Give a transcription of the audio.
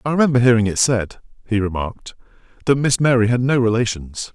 "I remember hearing it said," he remarked, "that Miss Mary had no relations."